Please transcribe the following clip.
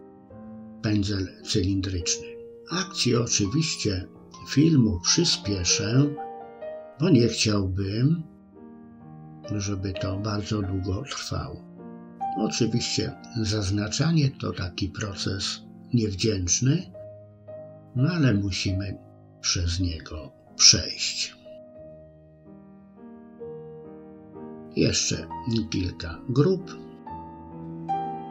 pędzel cylindryczny. Akcję oczywiście filmu przyspieszę, bo nie chciałbym, żeby to bardzo długo trwało. Oczywiście zaznaczanie to taki proces niewdzięczny, no ale musimy przez niego przejść. Jeszcze kilka grup.